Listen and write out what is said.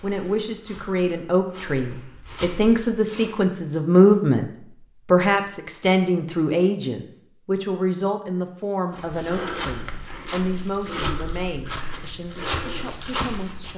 When it wishes to create an oak tree, it thinks of the sequences of movement, perhaps extending through ages, which will result in the form of an oak tree. And these motions are made.